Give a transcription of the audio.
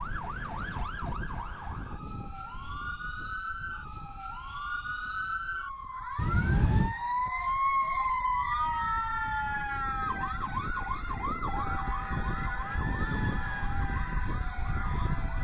(no speech)